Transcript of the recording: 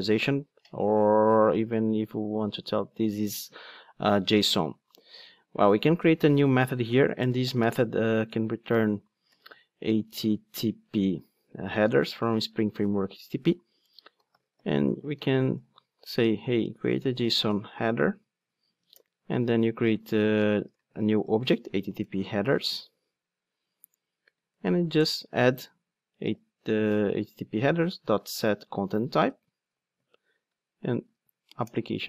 organization, or even if we want to tell this is JSON. Well, we can create a new method here, and this method can return HTTP headers from Spring Framework HTTP, and we can say, hey, create a JSON header, and then you create a new object, HTTP headers, and then just add the HTTP headers dot set content type and application.